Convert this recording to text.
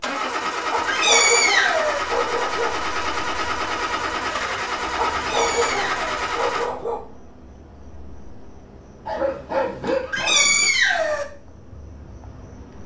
(no speech)